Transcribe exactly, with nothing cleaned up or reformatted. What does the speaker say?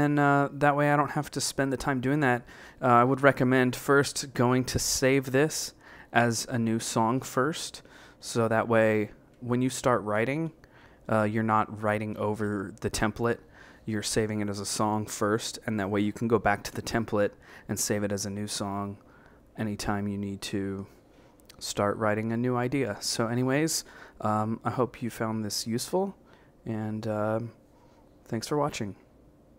And uh, that way I don't have to spend the time doing that. Uh, I would recommend first going to save this as a new song first. So that way when you start writing, uh, you're not writing over the template. You're saving it as a song first. And that way you can go back to the template and save it as a new song anytime you need to start writing a new idea. So anyways, um, I hope you found this useful, and uh, thanks for watching.